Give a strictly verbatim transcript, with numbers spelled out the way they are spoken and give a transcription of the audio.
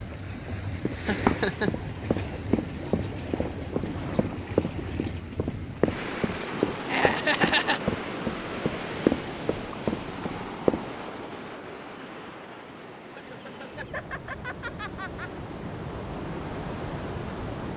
(no speech)